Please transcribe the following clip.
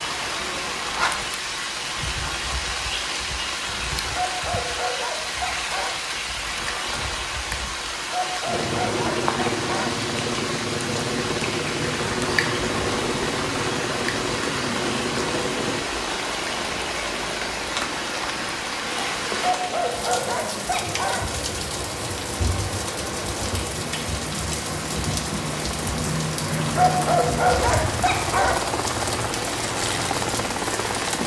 (no speech)